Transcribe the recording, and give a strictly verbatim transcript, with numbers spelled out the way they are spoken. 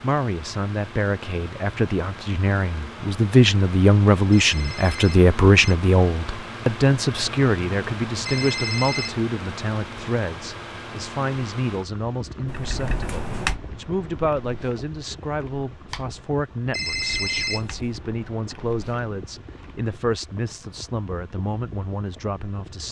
Marius on that barricade after the octogenarian was the vision of the young revolution after the apparition of the old. A dense obscurity there could be distinguished a multitude of metallic threads, as fine as needles and almost imperceptible, which moved about like those indescribable phosphoric networks which one sees beneath one's closed eyelids in the first mists of slumber at the moment when one is dropping off to sleep.